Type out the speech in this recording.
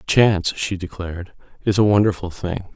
Chance, she declared, is a wonderful thing.